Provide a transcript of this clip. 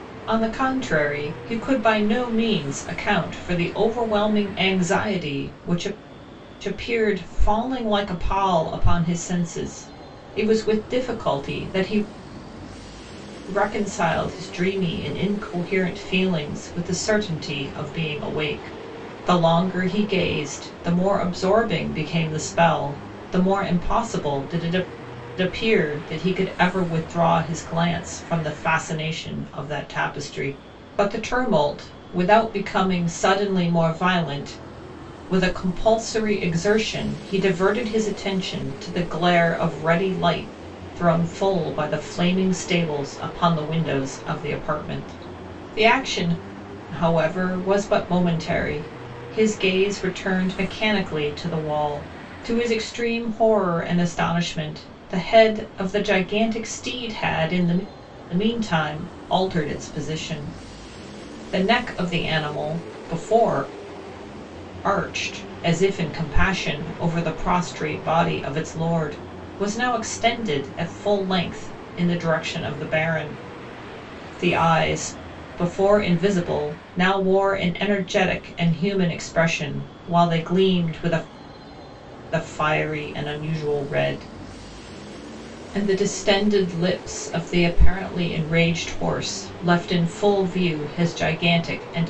On the contrary, he could by no means account for the overwhelming anxiety which appeared falling like a pall upon his senses. It was with difficulty that he reconciled his dreamy and incoherent feelings with the certainty of being awake. The longer he gazed, the more absorbing became the spell, the more impossible did it appear that he could ever withdraw his glance from the fascination of that tapestry. But the tumult, without becoming suddenly more violent, with a compulsory exertion he diverted his attention to the glare of ruddy light thrown full by the flaming stables upon the windows of the apartment. The action, however, was but momentary. His gaze returned mechanically to the wall. To his extreme horror and astonishment, the head of the gigantic steed had, in the meantime, altered its position. The neck of the animal, before arched, as if in compassion over the prostrate body of its lord, was now extended at full length in the direction of the Baron. The eyes, before invisible, now wore an energetic and human expression, while they gleamed with a fiery and unusual red. And the distended lips of the apparently enraged horse left in full view his gigantic and